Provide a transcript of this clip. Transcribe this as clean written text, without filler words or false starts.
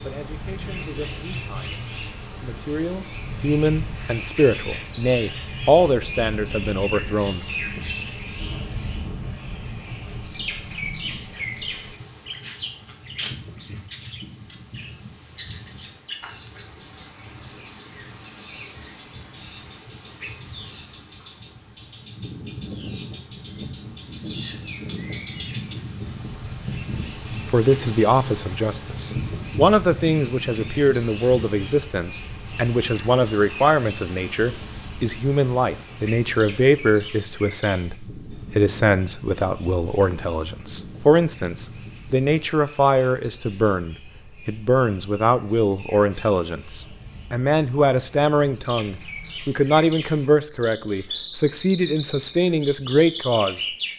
But education is of 3 kinds: material, human, and spiritual. Nay, all their standards have been overthrown. For this is the office of justice. One of the things which has appeared in the world of existence, and which is one of the requirements of nature, is human life. The nature of vapor is to ascend. It ascends without will or intelligence. For instance, the nature of fire is to burn. It burns without will or intelligence. A man who had a stammering tongue, who could not even converse correctly, succeeded in sustaining this great cause.